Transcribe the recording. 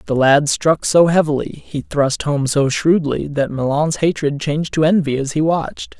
The lad struck so heavily, he thrust home so shrewdly, that Milon's hatred changed to envy as he watched.